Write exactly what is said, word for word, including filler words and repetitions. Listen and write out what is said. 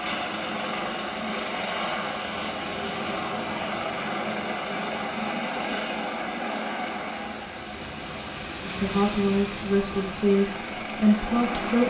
The hot work, restless face, and plucked so